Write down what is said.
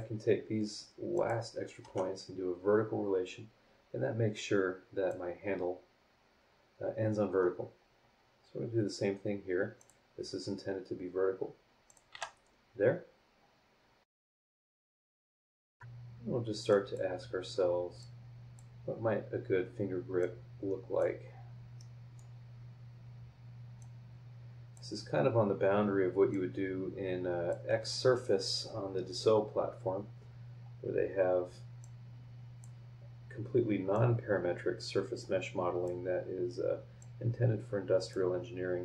I can take these last extra points and do a vertical relation, and that makes sure that my handle ends on vertical. So we're going to do the same thing here. This is intended to be vertical. There. We'll just start to ask ourselves, what might a good finger grip look like? This is kind of on the boundary of what you would do in X-Surface on the Dassault platform, where they have completely non-parametric surface mesh modeling that is intended for industrial engineering.